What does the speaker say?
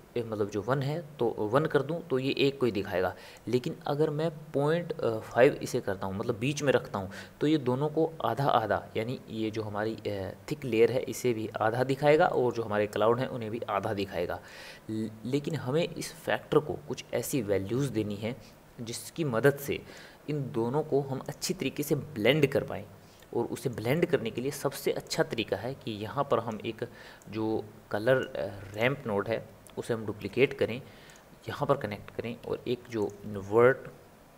मतलब जो 1 है तो 1 कर दूं तो ये 1 को ही दिखाएगा। लेकिन अगर मैं 0.5 इसे करता हूं, मतलब बीच में रखता हूं, तो ये दोनों को आधा आधा, यानी ये जो हमारी थिक लेयर है इसे भी आधा दिखाएगा और जो हमारे क्लाउड हैं उन्हें भी आधा दिखाएगा। लेकिन हमें इस फैक्टर को कुछ ऐसी वैल्यूज़ देनी है जिसकी मदद से इन दोनों को हम अच्छी तरीके से ब्लेंड कर पाएँ। और उसे ब्लेंड करने के लिए सबसे अच्छा तरीका है कि यहाँ पर हम एक जो कलर रैंप नोड है उसे हम डुप्लिकेट करें, यहाँ पर कनेक्ट करें और एक जो इन्वर्ट